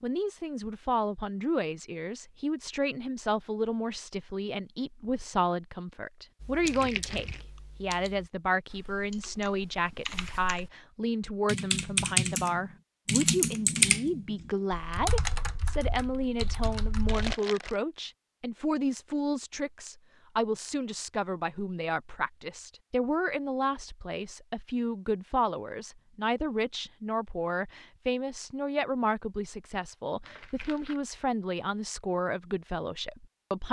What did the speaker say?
When these things would fall upon Drouet's ears, he would straighten himself a little more stiffly and eat with solid comfort. "What are you going to take?" he added as the barkeeper, in snowy jacket and tie, leaned toward them from behind the bar. "Would you indeed be glad?" said Emily in a tone of mournful reproach. "And for these fools' tricks, I will soon discover by whom they are practised." There were in the last place a few good followers, neither rich nor poor, famous nor yet remarkably successful, with whom he was friendly on the score of good fellowship.